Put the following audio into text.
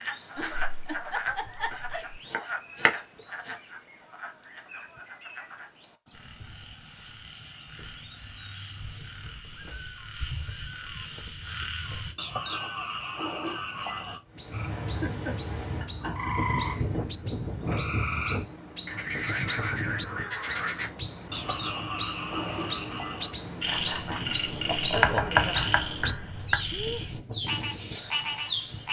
(no speech)